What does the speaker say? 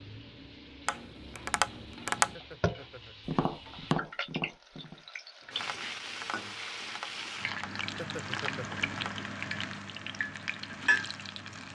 (no speech)